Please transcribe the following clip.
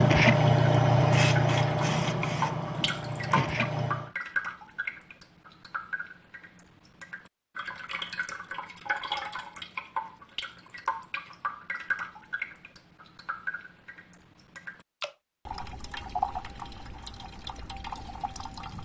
(no speech)